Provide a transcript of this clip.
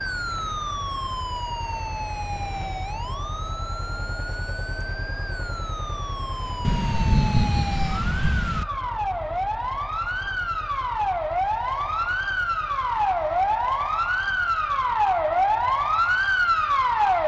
(no speech)